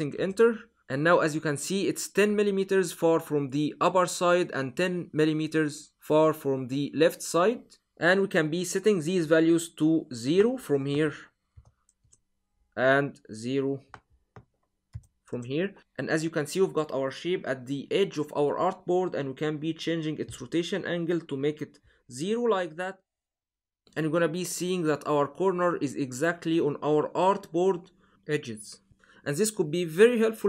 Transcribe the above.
enter, and now as you can see it's 10 millimeters far from the upper side and 10 millimeters far from the left side, and we can be setting these values to 0 from here and 0 from here. And as you can see, we've got our shape at the edge of our artboard, and we can be changing its rotation angle to make it 0 like that. And you're gonna be seeing that our corner is exactly on our artboard edges, and this could be very helpful